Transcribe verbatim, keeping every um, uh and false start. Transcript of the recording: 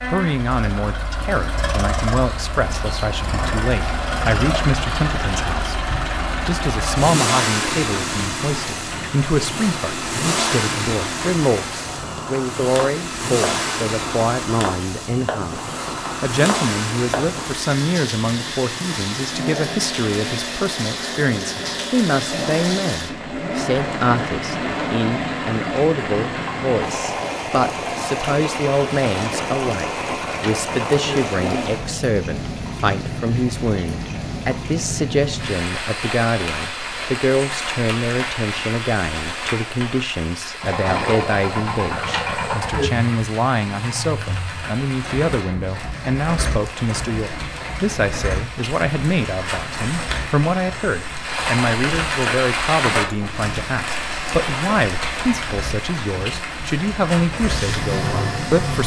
hurrying on in more terror than I can well express lest I should be too late, I reached Mister Templeton's house, just as a small mahogany table was being hoisted into a spring cart which stood at the door. Remorse, bring glory forth to the quiet mind and heart. A gentleman who has lived for some years among the poor heathens is to give a history of his personal experiences. He must have been mad, said Arthur in an audible voice. But suppose the old man's awake, whispered the shivering ex-servant, faint from his wound. At this suggestion of the guardian, the girls turned their attention again to the conditions about their bathing bench. Mister Channing was lying on his sofa, underneath the other window, and now spoke to Mister York. This, I say, is what I had made out about him, from what I had heard, and my readers will very probably be inclined to ask, but why, with principles such as yours, should you have only hearsay to go on? But for